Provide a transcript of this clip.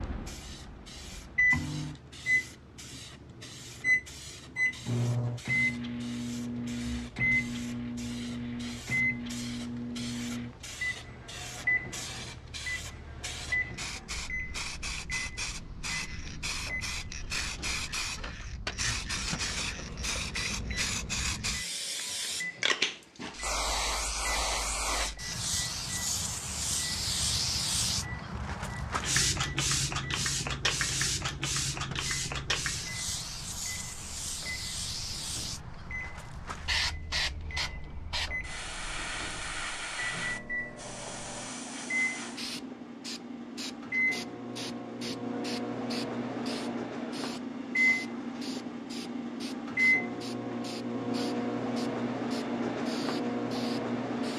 (no speech)